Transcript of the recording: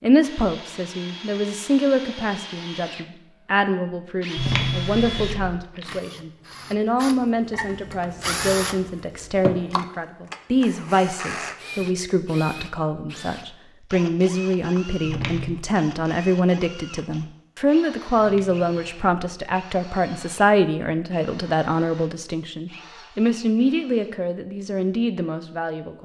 In this pope, says he, there was a singular capacity in judgment, admirable prudence, a wonderful talent of persuasion, and in all momentous enterprises of diligence and dexterity incredible. These vices, though we scruple not to call them such, bring misery unpitied and contempt on everyone addicted to them. For him that the qualities alone which prompt us to act our part in society are entitled to that honorable distinction, it must immediately occur that these are indeed the most valuable qualities.